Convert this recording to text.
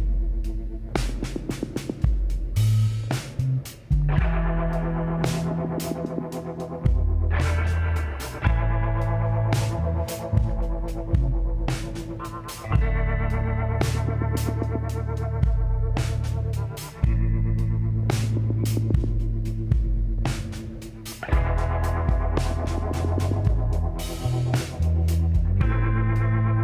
(no speech)